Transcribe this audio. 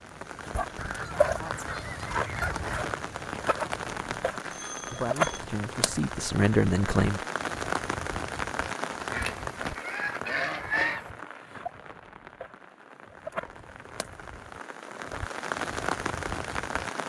Proceed to surrender and then claim.